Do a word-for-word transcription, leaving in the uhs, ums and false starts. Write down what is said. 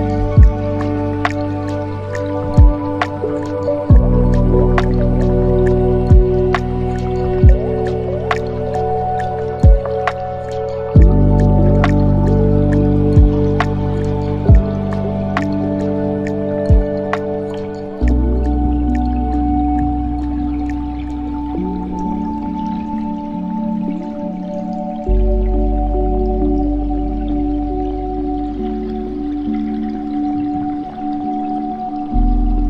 (no speech)